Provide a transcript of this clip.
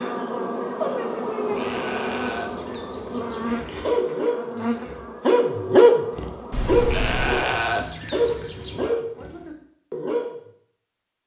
(no speech)